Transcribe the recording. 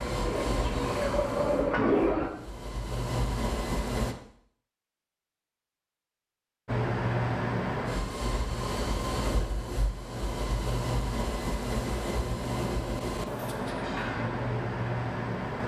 (no speech)